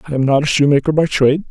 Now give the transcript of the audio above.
I am not a shoemaker by trade.